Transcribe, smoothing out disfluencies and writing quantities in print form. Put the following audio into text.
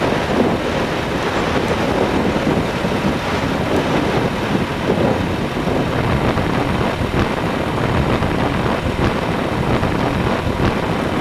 (no speech)